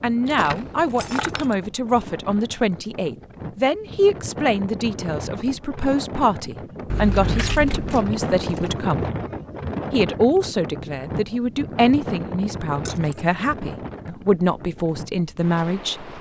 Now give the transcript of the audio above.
And now I want you to come over to Rufford on the 28th. Then he explained the details of his proposed party and got his friend to promise that he would come. He had also declared that he would do anything in his power to make her happy, would not be forced into the marriage,